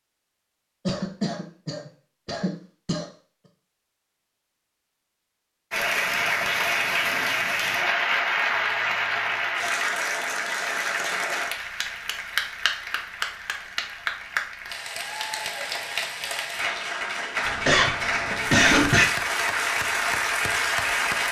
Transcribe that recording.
(no speech)